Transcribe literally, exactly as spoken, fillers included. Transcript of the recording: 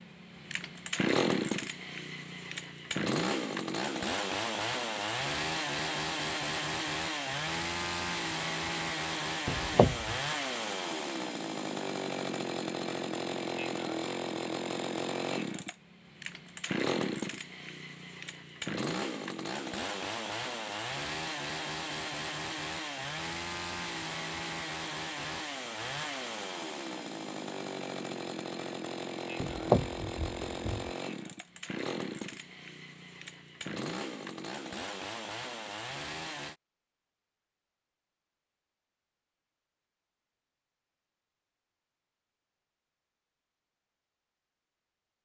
(no speech)